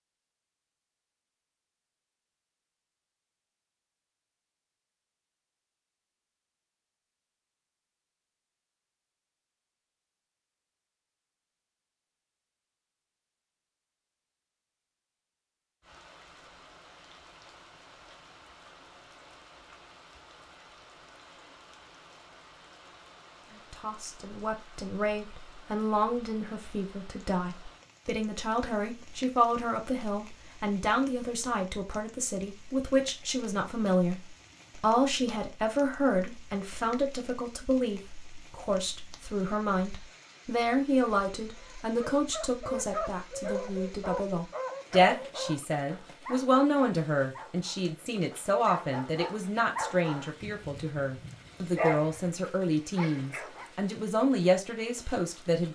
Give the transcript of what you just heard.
Tossed and wept and raved, and longed in her fever to die. Bidding the child hurry, she followed her up the hill, and down the other side to a part of the city with which she was not familiar. All she had ever heard, and found it difficult to believe, coursed through her mind. There he alighted, and the coach took Cosette back to the Rue de Babylone. Death, she said, was well known to her, and she had seen it so often that it was not strange or fearful to her, of the girl since her early teens. And it was only yesterday's post that had